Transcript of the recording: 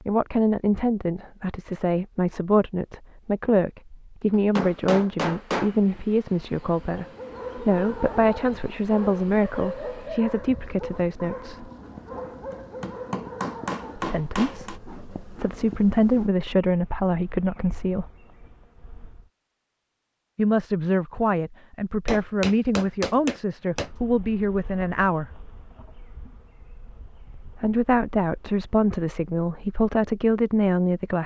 In what can an intendant, that is to say, my subordinate, my clerk, give me umbrage or injure me, even if he is Monsieur Colbert? No, but by a chance which resembles a miracle, she has a duplicate of those notes. Sentence? Said the superintendent with a shudder and a pallor he could not conceal. You must observe quiet, and prepare for a meeting with your own sister, who will be here within an hour. And without doubt, to respond to the signal, he pulled out a gilded nail near the glass